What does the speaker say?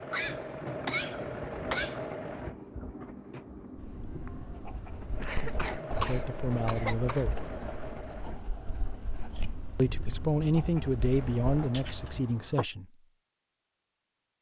Quite the formality of a vote. To postpone anything to a day beyond the next succeeding session.